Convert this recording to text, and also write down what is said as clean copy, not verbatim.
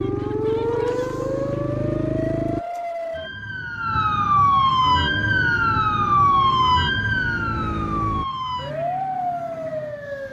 (no speech)